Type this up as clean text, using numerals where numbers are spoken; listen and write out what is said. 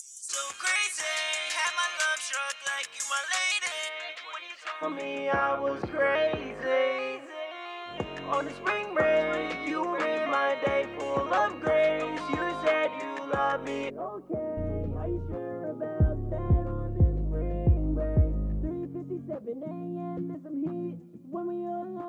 So crazy, had my love struck like you my lady. When you told me I was crazy. On the spring break, you made my day full of grace. You said you love me, okay. Are you sure about that on this spring break? 3:57 a.m. there's some heat when we all